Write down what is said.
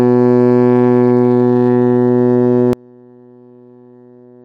(no speech)